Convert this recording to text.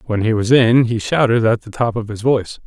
When he was in, he shouted at the top of his voice.